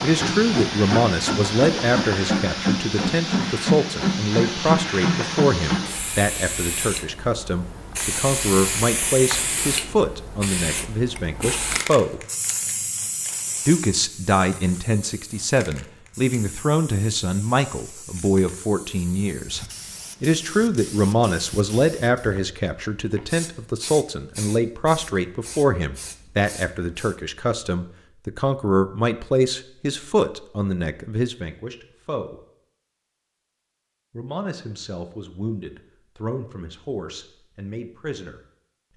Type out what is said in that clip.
It is true that Romanus was led after his capture to the tent of the Sultan and laid prostrate before him, that, after the Turkish custom, the conqueror might place his foot on the neck of his vanquished foe. Ducas died in 1067, leaving the throne to his son Michael, a boy of 14 years. It is true that Romanus was led after his capture to the tent of the Sultan and laid prostrate before him, that, after the Turkish custom, the conqueror might place his foot on the neck of his vanquished foe. Romanus himself was wounded, thrown from his horse, and made prisoner.